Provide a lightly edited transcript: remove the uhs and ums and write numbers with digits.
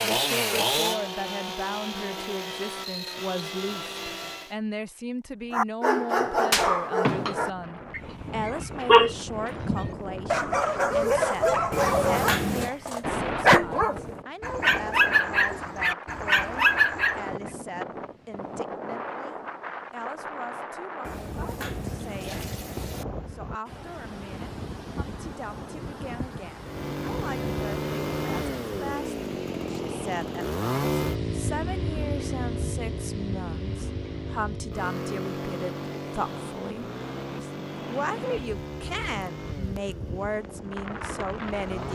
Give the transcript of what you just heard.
cord that had bound her to existence was loosed, and there seemed to be no more pleasure under the sun. Alice made a short calculation and said, 7 years and 6 months. I know the effort was about 12, Alice said indignantly. Alice was too much puzzled to say anything. So after a minute, Humpty Dumpty began again. I like birthday presents best, she said at last. 7 years and 6 months, Humpty Dumpty repeated thoughtfully. Whether you can make words mean so many